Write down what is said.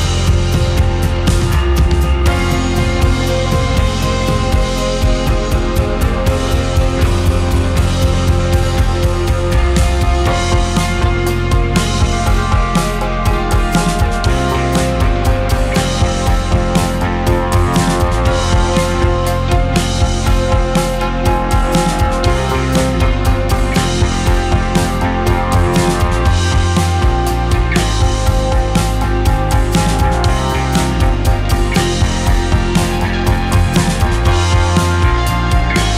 (no speech)